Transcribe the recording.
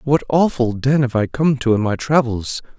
What awful den have I come to in my travels?